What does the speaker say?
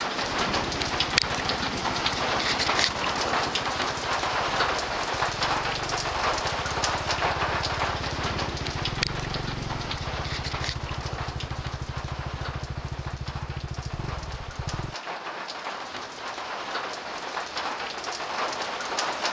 (no speech)